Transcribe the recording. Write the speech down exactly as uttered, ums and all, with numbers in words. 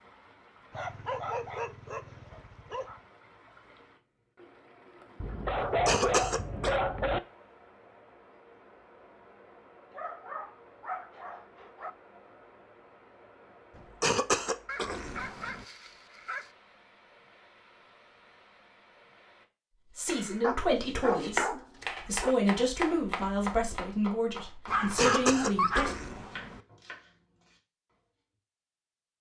Seasoned in twenty toys. The Scoia'd had just removed Miles' breastplate and gorget, and Sir James leaped.